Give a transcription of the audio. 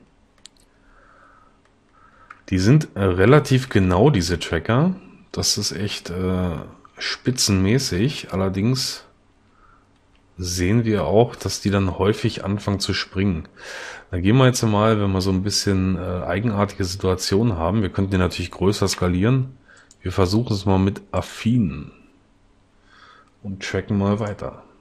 Die sind relativ genau, diese Tracker. Das ist echt spitzenmäßig. Allerdings sehen wir auch, dass die dann häufig anfangen zu springen. Da gehen wir jetzt mal, wenn wir so ein bisschen eigenartige Situationen haben. Wir könnten den natürlich größer skalieren. Wir versuchen es mal mit Affinen und tracken mal weiter.